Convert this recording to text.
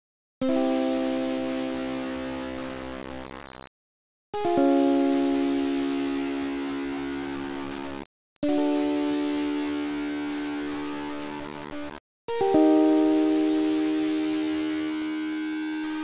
(no speech)